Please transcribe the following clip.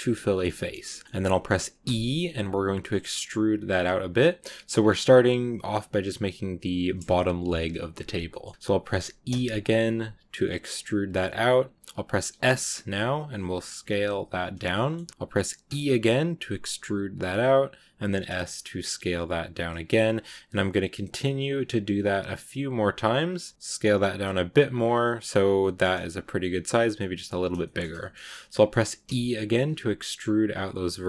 to fill a face. And then I'll press E and we're going to extrude that out a bit. So we're starting off by just making the bottom leg of the table. So I'll press E again to extrude that out. I'll press S now and we'll scale that down. I'll press E again to extrude that out, and then S to scale that down again. And I'm going to continue to do that a few more times, scale that down a bit more. So that is a pretty good size, maybe just a little bit bigger. So I'll press E again to extrude out those